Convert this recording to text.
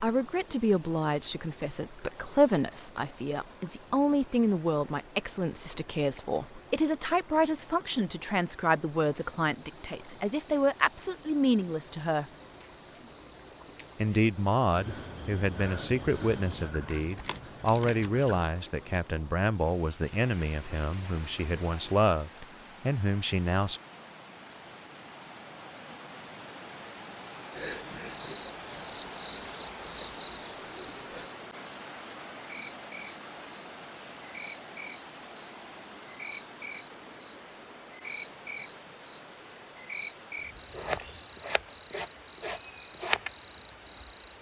I regret to be obliged to confess it, but cleverness, I fear, is the only thing in the world my excellent sister cares for. It is a typewriter's function to transcribe the words a client dictates, as if they were absolutely meaningless to her. Indeed, Maud, who had been a secret witness of the deed, already realized that Captain Bramble was the enemy of him whom she had once loved, and whom she now